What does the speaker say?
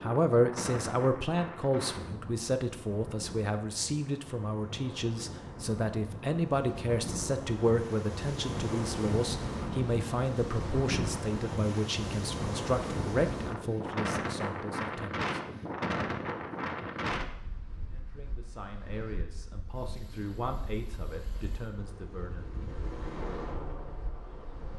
However, since our plant calls for it, we set it forth as we have received it from our teachers, so that if anybody cares to set to work with attention to these laws, he may find the proportions stated by which he can construct correct and faultless examples of temples. Entering the sign Aries and passing through 1/8 of it determines the vernal.